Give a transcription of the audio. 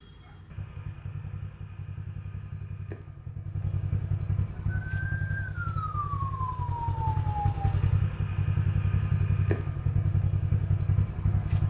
(no speech)